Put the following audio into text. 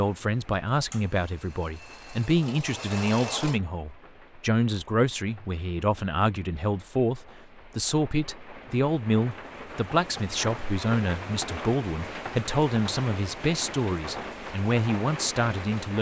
old friends by asking about everybody and being interested in the old swimming hole, Jones's grocery, where he had often argued and held forth, the sawpit, the old mill, the blacksmith shop whose owner, Mr. Baldwin, had told him some of his best stories, and where he once started in to